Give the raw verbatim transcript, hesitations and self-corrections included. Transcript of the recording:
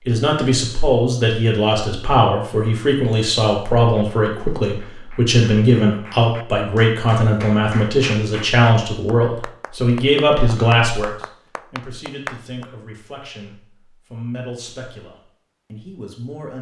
It is not to be supposed that he had lost his power, for he frequently solved problems very quickly, which had been given out by great continental mathematicians as a challenge to the world. So he gave up his glassworks and proceeded to think of reflection from metal specula. And he was more